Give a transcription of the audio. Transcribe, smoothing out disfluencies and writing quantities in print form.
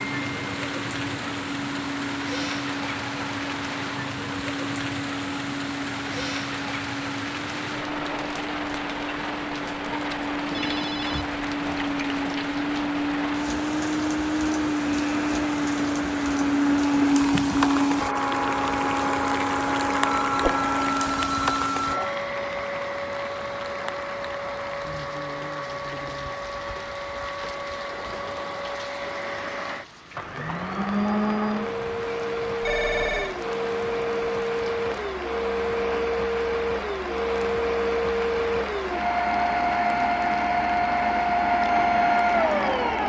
(no speech)